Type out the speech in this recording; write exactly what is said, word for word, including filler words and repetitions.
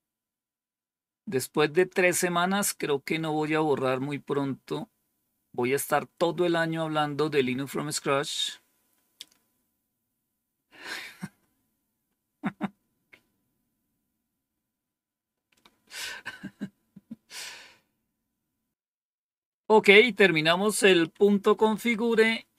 Después de tres semanas, creo que no voy a borrar muy pronto. Voy a estar todo el año hablando de Linux from Scratch. Ok, terminamos el punto configure